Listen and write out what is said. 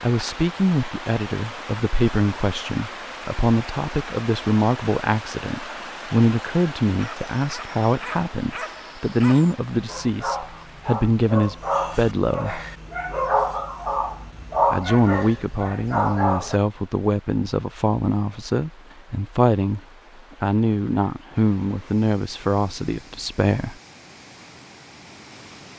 I was speaking with the editor of the paper in question upon the topic of this remarkable accident when it occurred to me to ask how it happened that the name of the deceased had been given as Bedloe. I joined the weaker party, arming myself with the weapons of a fallen officer, and fighting I knew not whom with the nervous ferocity of despair.